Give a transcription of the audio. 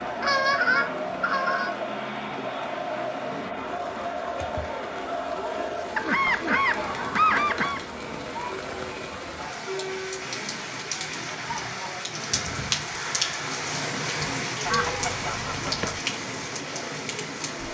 (no speech)